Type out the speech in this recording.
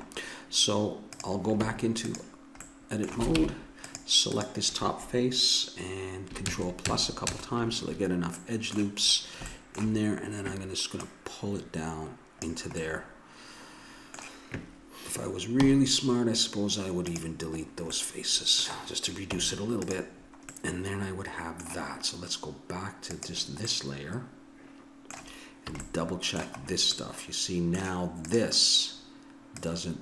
So I'll go back into edit mode, select this top face, and Control+ a couple times so they get enough edge loops in there, and then I'm just going to pull it down into there. If I was really smart, I suppose I would even delete those faces just to reduce it a little bit, and then I would have that. So let's go back to just this layer and double check this stuff. You see now this doesn't